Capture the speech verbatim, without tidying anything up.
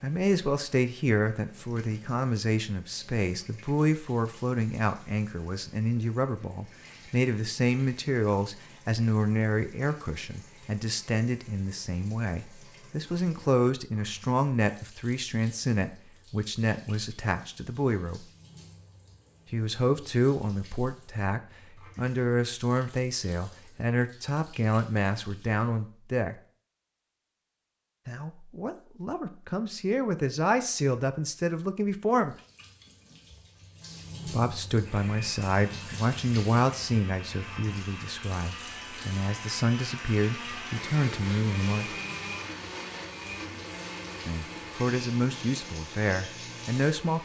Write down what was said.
I may as well state here that for the economization of space, the buoy for floating out anchor was an India rubber ball made of the same materials as an ordinary air cushion, and distended in the same way. This was enclosed in a strong net of three-strand sinnet, which net was attached to the buoy rope. She was hove to on the port tack under a storm staysail, and her top-gallant masts were down on deck. Now, what lubber comes here with his eyes sealed up instead of looking before him? Bob stood by my side, watching the wild scene I so fearfully described, and as the sun disappeared, he turned to me and remarked, "For it is a most useful affair, and no small